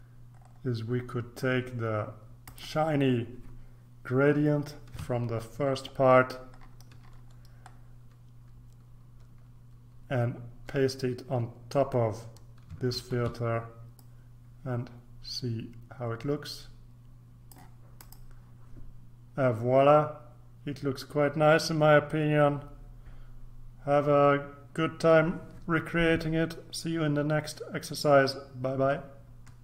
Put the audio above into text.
is we could take the shiny gradient from the first part and paste it on top of this filter and see how it looks. Voila, it looks quite nice in my opinion. Have a good time recreating it. See you in the next exercise. Bye bye.